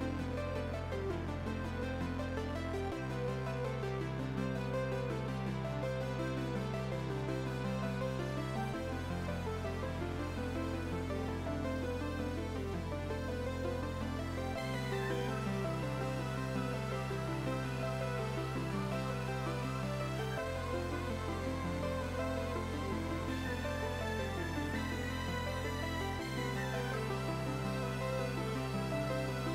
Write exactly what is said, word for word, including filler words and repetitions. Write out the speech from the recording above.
(no speech)